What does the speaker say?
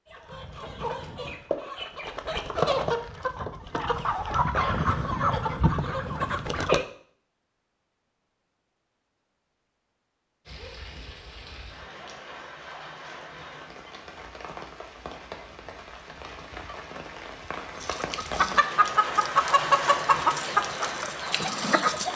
(no speech)